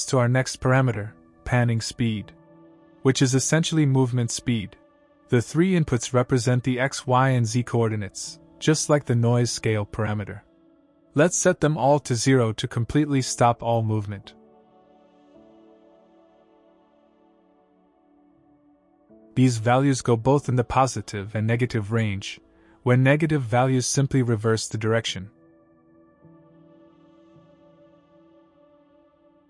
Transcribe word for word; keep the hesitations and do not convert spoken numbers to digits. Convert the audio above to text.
to our next parameter, panning speed, which is essentially movement speed. The three inputs represent the x, y, and z coordinates, just like the noise scale parameter. Let's set them all to zero to completely stop all movement. These values go both in the positive and negative range, when negative values simply reverse the direction.